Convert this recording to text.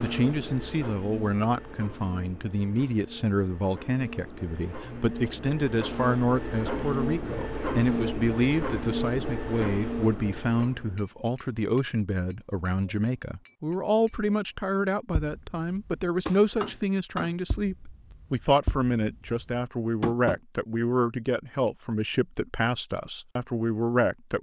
The changes in sea level were not confined to the immediate center of the volcanic activity, but extended as far north as Puerto Rico, and it was believed that the seismic wave would be found to have altered the ocean bed around Jamaica. We were all pretty much tired out by that time, but there was no such thing as trying to sleep. We thought for a minute, just after we were wrecked, that we were to get help from a ship that passed us.